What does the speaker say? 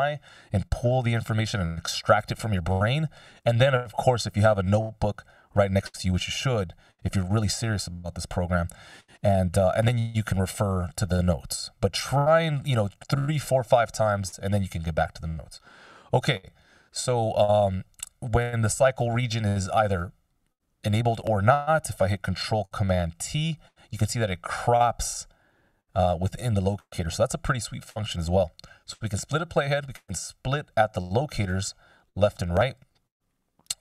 and pull the information and extract it from your brain. And then, of course, if you have a notebook right next to you, which you should, if you're really serious about this program, and then you can refer to the notes. But try and, 3, 4, 5 times, and then you can get back to the notes. Okay, so when the cycle region is either enabled or not, if I hit Control-Command-T, you can see that it crops within the locator. So that's a pretty sweet function as well. So we can split at playhead, we can split at the locators left and right.